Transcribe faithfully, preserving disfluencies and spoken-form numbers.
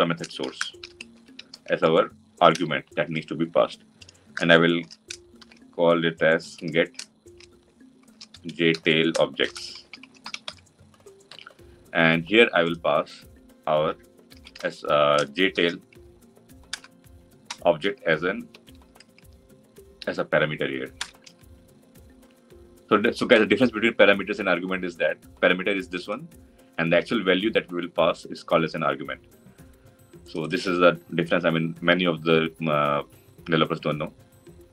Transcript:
method source as our argument that needs to be passed, and I will call it as get jtail objects, and here I will pass our as uh, jtail object as an as a parameter here. So, so guys, the difference between parameters and argument is that parameter is this one, and the actual value that we will pass is called as an argument. So this is the difference. I mean, many of the uh, developers don't know.